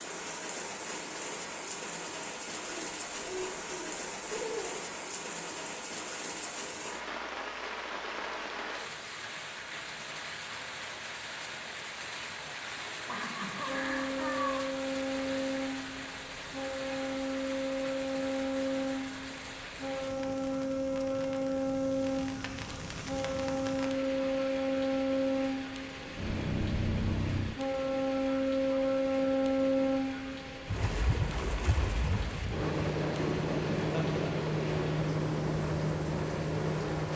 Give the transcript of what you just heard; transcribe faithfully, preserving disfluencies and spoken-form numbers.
(no speech)